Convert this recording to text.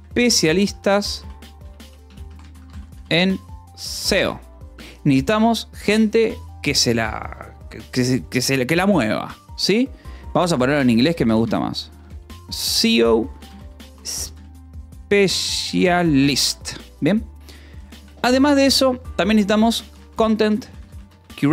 especialistas en SEO. Necesitamos gente que la mueva, ¿sí? Vamos a ponerlo en inglés que me gusta más. SEO Specialist. Bien. Además de eso, también necesitamos Content